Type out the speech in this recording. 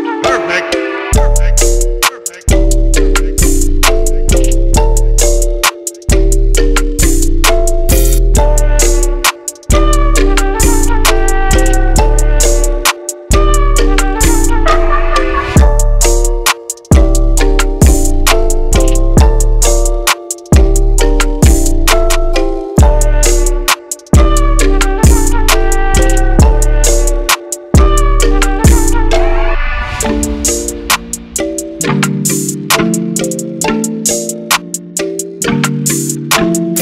(no speech)